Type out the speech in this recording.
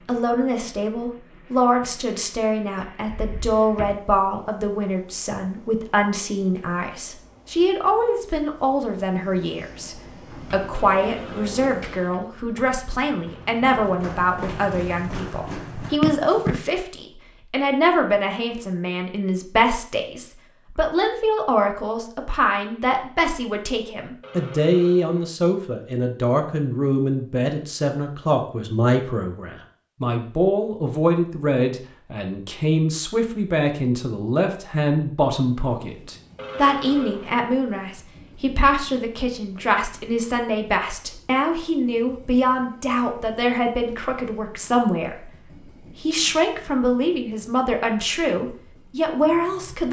Alone in the stable, Lawrence stood staring out at the dull red ball of the winter sun with unseeing eyes. She had always been older than her years, a quiet, reserved girl who dressed plainly and never went about with other young people. He was over 50 and had never been a handsome man in his best days, but Lynnfield oracles opined that Bessie would take him. A day on the sofa in a darkened room in bed at 7 o'clock was my program. My ball avoided the red and came swiftly back into the left-hand bottom pocket. That evening at moonrise, he passed through the kitchen dressed in his Sunday best. Now he knew beyond doubt that there had been crooked work somewhere. He shrank from believing his mother untrue, yet where else could